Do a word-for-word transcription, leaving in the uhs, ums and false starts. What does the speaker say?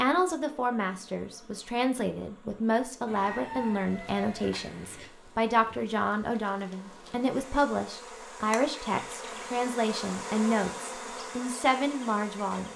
Annals of the Four Masters was translated with most elaborate and learned annotations by Doctor John O'Donovan, and it was published, Irish text, translation, and notes, in seven large volumes.